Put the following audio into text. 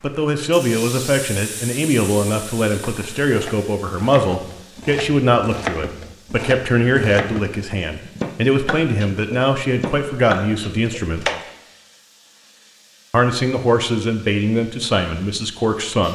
But though his Sylvia was affectionate and amiable enough to let him put the stereoscope over her muzzle, yet she would not look through it, but kept turning her head to lick his hand, and it was plain to him that now she had quite forgotten the use of the instrument. Harnessing the horses and baiting them to Simon, Mrs. Cork's son,